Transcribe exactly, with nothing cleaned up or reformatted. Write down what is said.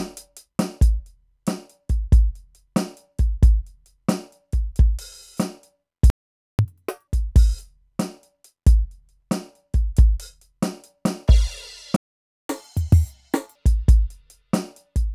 (no speech)